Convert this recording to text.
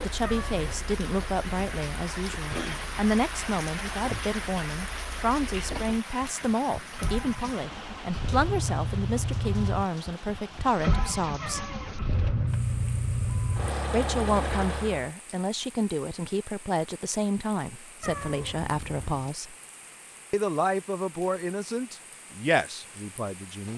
The chubby face didn't look up brightly, as usual, and the next moment, without a bit of warning, Phronsie sprang past them all, even Polly, and flung herself into Mr. King's arms in a perfect torrent of sobs. "Rachel won't come here unless she can do it and keep her pledge at the same time," said Felicia after a pause. "The life of a poor innocent?" "Yes," replied the genie.